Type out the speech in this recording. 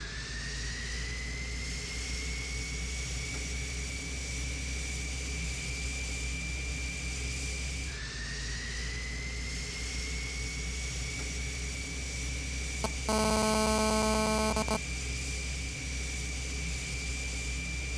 (no speech)